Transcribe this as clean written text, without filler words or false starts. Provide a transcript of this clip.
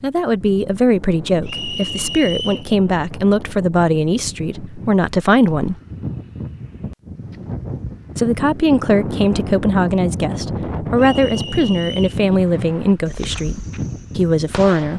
Now that would be a very pretty joke, if the spirit came back and looked for the body in East Street, were not to find one. So the copying clerk came to Copenhagen as guest, or rather as prisoner in a family living in Gother Street. He was a foreigner.